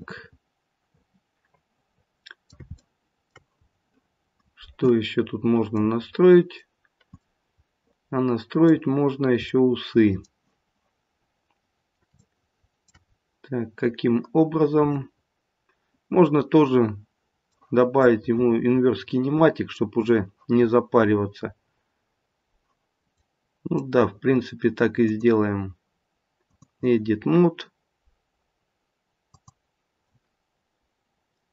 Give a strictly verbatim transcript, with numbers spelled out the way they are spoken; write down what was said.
Что еще тут можно настроить? А настроить можно еще усы. Так, каким образом? Можно тоже добавить ему инверс кинематик, чтобы уже не запариваться. Ну да, в принципе так и сделаем. Edit Mode.